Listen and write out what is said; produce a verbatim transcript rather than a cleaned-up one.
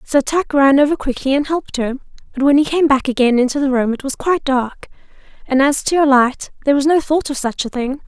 so Tak ran over quickly and helped her, but when he came back again into the room it was quite dark, and as to a light, there was no thought of such a thing.